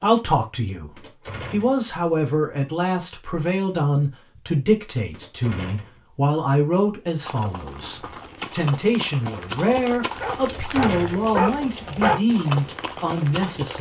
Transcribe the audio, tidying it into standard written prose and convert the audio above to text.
I'll talk to you." He was, however, at last prevailed on to dictate to me, while I wrote as follows. "Temptation were rare, a penal law might be deemed unnecessary.